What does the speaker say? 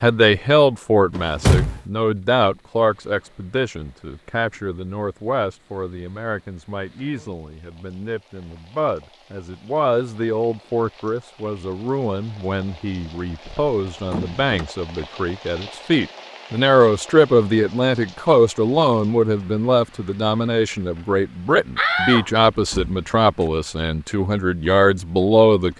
Had they held Fort Massac, no doubt Clark's expedition to capture the Northwest for the Americans might easily have been nipped in the bud. As it was, the old fortress was a ruin when he reposed on the banks of the creek at its feet. The narrow strip of the Atlantic coast alone would have been left to the domination of Great Britain. Beach opposite Metropolis and 200 yards below the